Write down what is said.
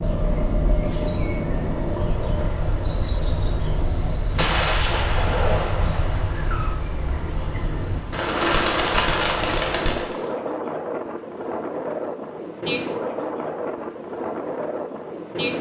News.